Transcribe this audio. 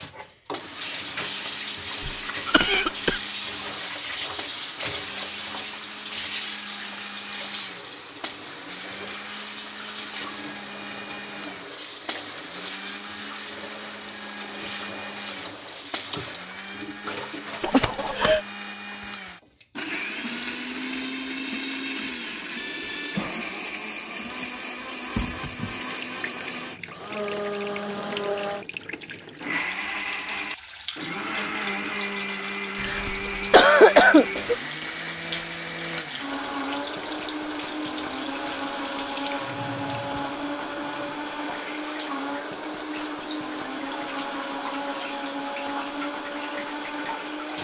(no speech)